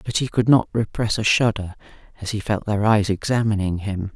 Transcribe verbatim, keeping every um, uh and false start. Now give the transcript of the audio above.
but he could not repress a shudder as he felt their eyes examining him.